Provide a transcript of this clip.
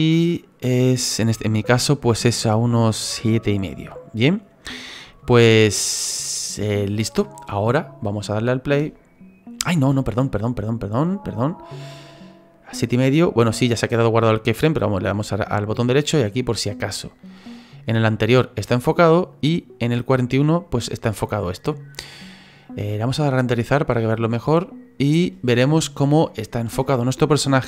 Y es, en mi caso, pues es a unos 7,5. Bien, pues listo. Ahora vamos a darle al play. Ay, no, perdón. A 7,5. Bueno, sí, ya se ha quedado guardado el keyframe, pero vamos, le damos al botón derecho y aquí por si acaso. En el anterior está enfocado y en el 41 pues está enfocado esto. Vamos a renderizar para verlo mejor y veremos cómo está enfocado nuestro personaje